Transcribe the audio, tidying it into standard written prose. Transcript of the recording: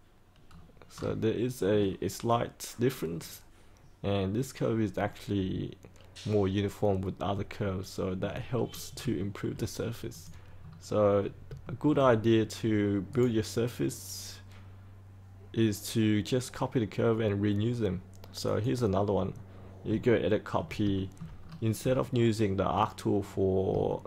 So there is a slight difference, and this curve is actually more uniform with other curves, so that helps to improve the surface. So a good idea to build your surface is to just copy the curve and reuse them. So here's another one. You go edit, copy. Instead of using the arc tool for